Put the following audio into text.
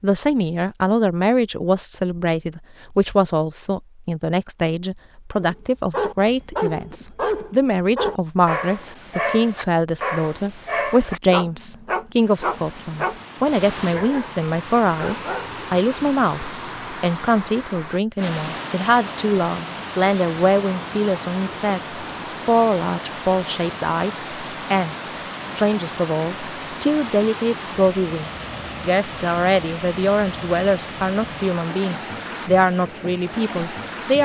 The same year, another marriage was celebrated, which was also, in the next stage, productive of great events. The marriage of Margaret, the king's eldest daughter, with James, King of Scotland. When I get my wings and my 4 eyes, I lose my mouth, and can't eat or drink anymore. It had 2 long, slender waving pillars on its head, 4 large ball-shaped eyes, and, strangest of all, 2 delicate gauzy wings. Guests are ready that the Orange dwellers are not human beings. They are not really people.